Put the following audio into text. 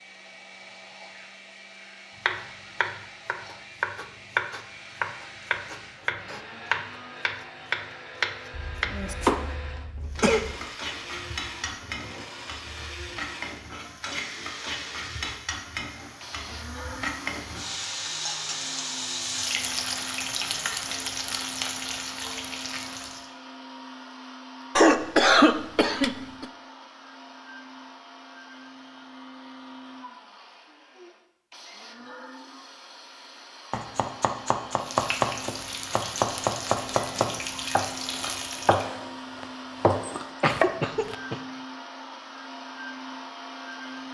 (no speech)